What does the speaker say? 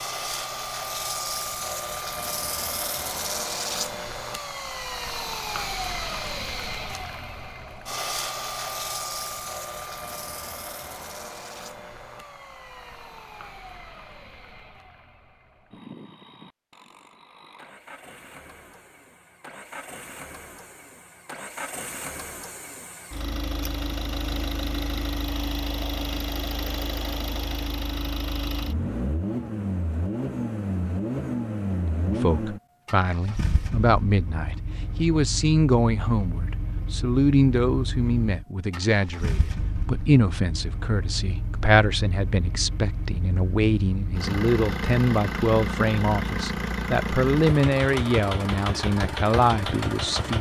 Folk. Finally, about midnight, he was seen going homeward, saluting those whom he met with exaggerated but inoffensive courtesy. Patterson had been expecting and awaiting in his little 10-by-12 frame office that preliminary yell announcing that Calliope was